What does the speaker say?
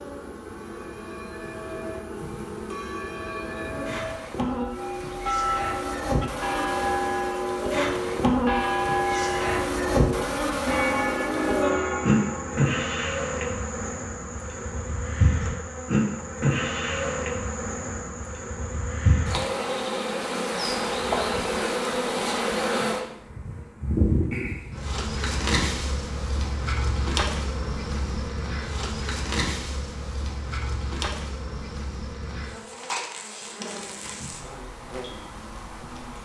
(no speech)